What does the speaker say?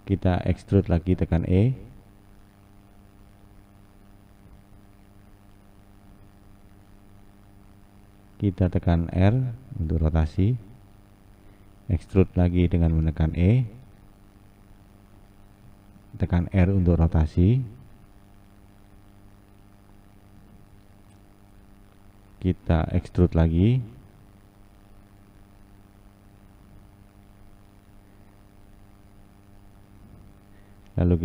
Kita extrude lagi, tekan E. Kita tekan R untuk rotasi. Extrude lagi dengan menekan E. Tekan R untuk rotasi. Kita extrude lagi. Lalu